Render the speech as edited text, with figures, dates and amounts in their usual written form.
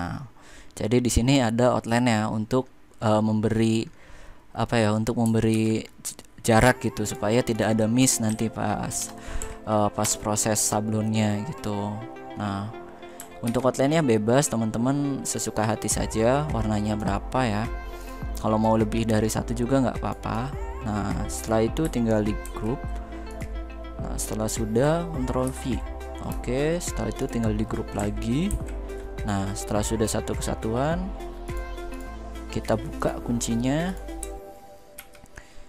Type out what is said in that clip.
Jadi di sini ada outline-nya untuk memberi jarak gitu supaya tidak ada miss nanti pas proses sablonnya gitu. Nah, untuk outline-nya bebas, teman-teman sesuka hati saja warnanya berapa ya. Kalau mau lebih dari 1 juga nggak apa-apa. Nah, setelah itu tinggal di group. Nah, setelah sudah Ctrl V. Oke, setelah itu tinggal di group lagi. Nah, setelah sudah satu kesatuan, kita buka kuncinya.